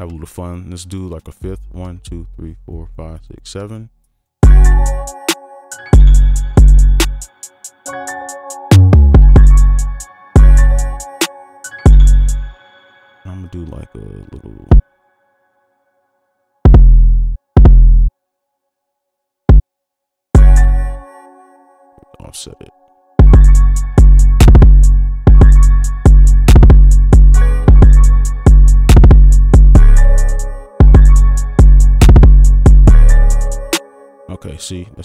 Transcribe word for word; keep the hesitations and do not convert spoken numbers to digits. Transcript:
have a little fun. Let's do like a fifth. One, two, three, four, five, six, seven. I'm gonna do like a little. Offset it. Okay, see,